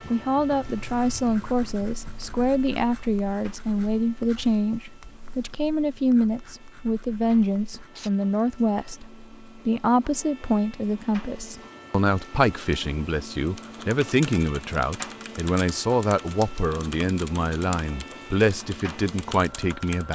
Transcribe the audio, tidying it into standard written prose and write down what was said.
We hauled up the trysail and courses, squared the after yards, and waited for the change, which came in a few minutes, with a vengeance, from the north west, the opposite point of the compass. "Gone out pike fishing, bless you, never thinking of a trout, and when I saw that whopper on the end of my line, blessed if it didn't quite take me aback.